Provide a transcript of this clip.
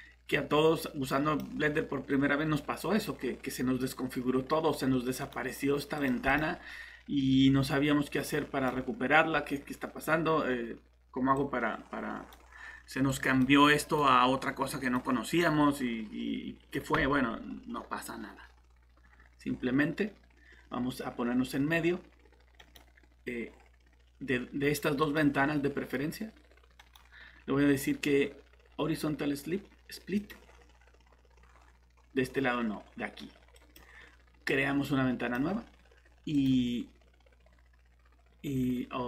que a todos usando Blender por primera vez nos pasó eso, que se nos desconfiguró todo, se nos desapareció esta ventana y no sabíamos qué hacer para recuperarla, qué está pasando, cómo hago para... Se nos cambió esto a otra cosa que no conocíamos y ¿qué fue? Bueno, no pasa nada. Simplemente vamos a ponernos en medio de estas dos ventanas de preferencia. Le voy a decir que horizontal split. De este lado no, de aquí. Creamos una ventana nueva y